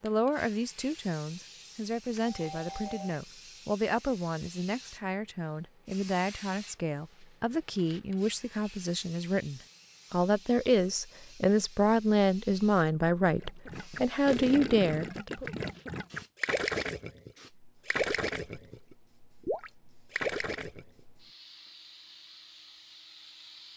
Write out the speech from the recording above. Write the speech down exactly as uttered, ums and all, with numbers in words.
The lower of these two tones is represented by the printed note, while the upper one is the next higher tone in the diatonic scale of the key in which the composition is written. All that there is in this broad land is mine by right, and how do you dare to put...